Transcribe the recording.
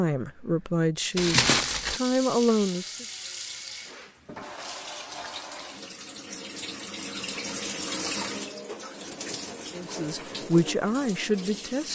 "Time," replied she, "time alone which I should detest.